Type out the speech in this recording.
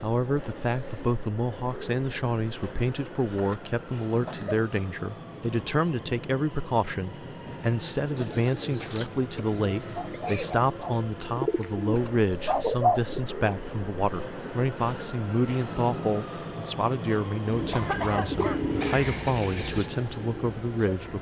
However, the fact that both the Mohawks and the Shawnees were painted for war kept them alert to their danger. They determined to take every precaution, and instead of advancing directly to the lake, they stopped on the top of a low ridge some distance back from the water. Running Fox seemed moody and thoughtful, and Spotted Deer made no attempt to rouse him. The height of folly to attempt to look over the ridge